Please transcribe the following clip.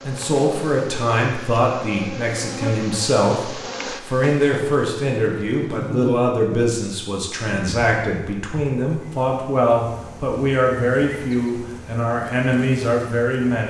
And so for a time thought the Mexican himself, for in their first interview but little other business was transacted between them, thought, well, but we are very few and our enemies are very many.